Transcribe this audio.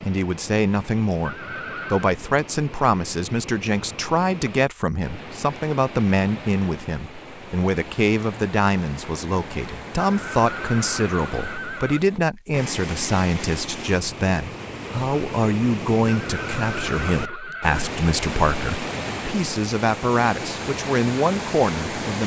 and he would say nothing more, though by threats and promises Mr. Jenks tried to get from him something about the men in with him and where the Cave of the Diamonds was located. Tom thought considerable, but he did not answer the scientist just then. "How are you going to capture him?" asked Mr. Parker. Pieces of apparatus, which were in one corner of the